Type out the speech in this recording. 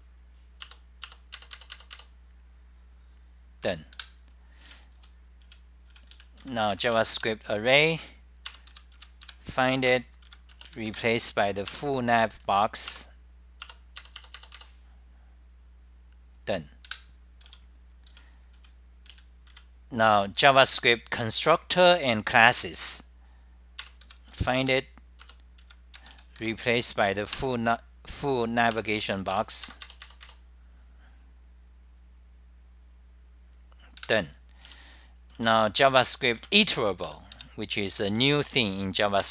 Done. Now JavaScript array, find it, replaced by the full nav box. Done. Now JavaScript constructor and classes, find it, replaced by the full navigation box. Done. Now JavaScript iterable, which is a new thing in JavaScript.